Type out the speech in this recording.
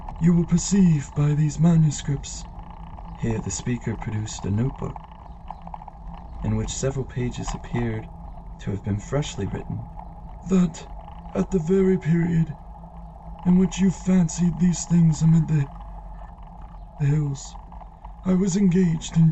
You will perceive by these manuscripts." Here the speaker produced a notebook, in which several pages appeared to have been freshly written, "that at the very period in which you fancied these things amid the hills, I was engaged in